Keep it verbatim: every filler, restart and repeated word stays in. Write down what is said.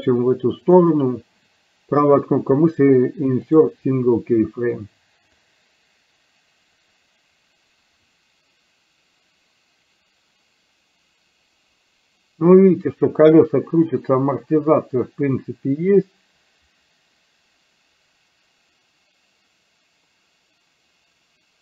в эту сторону. Правая кнопка мыши Insert Single Keyframe. Ну, видите, что колеса крутятся, амортизация в принципе есть.